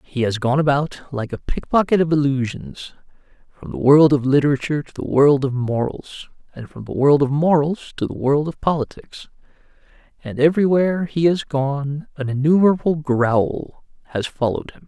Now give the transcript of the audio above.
He has gone about like a pickpocket of illusions, from the world of literature to the world of morals, and from the world of morals to the world of politics. And everywhere he has gone, an innumerable growl has followed him.